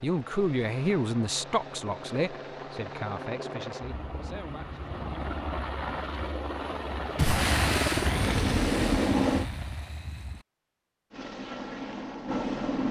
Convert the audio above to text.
You'll cool your heels in the stocks, Loxley, said Carfax viciously. So much.